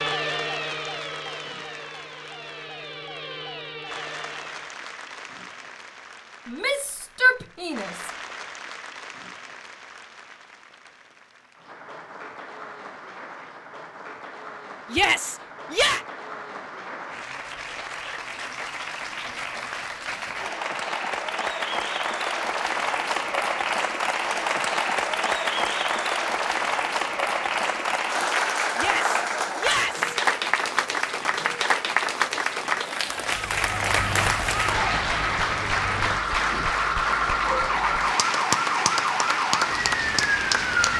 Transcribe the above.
Mr. Penis. Yes! Yeah!